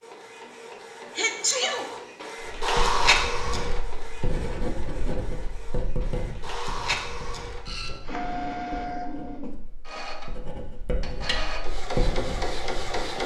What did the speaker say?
(no speech)